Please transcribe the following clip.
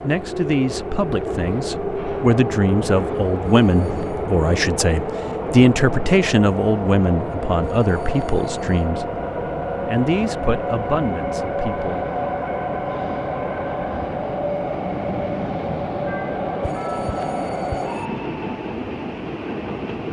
Next to these public things were the dreams of old women, or I should say, the interpretation of old women upon other people's dreams. And these put abundance of people.